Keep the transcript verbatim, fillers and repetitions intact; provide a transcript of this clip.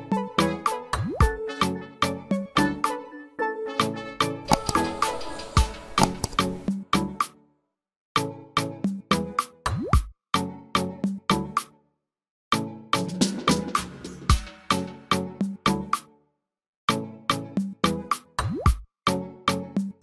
(no speech)